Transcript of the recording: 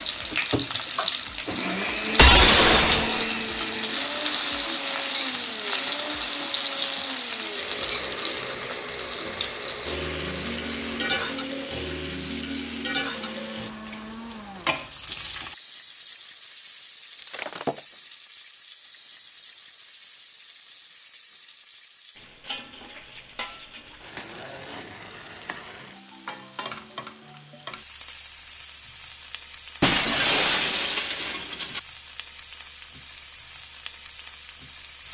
(no speech)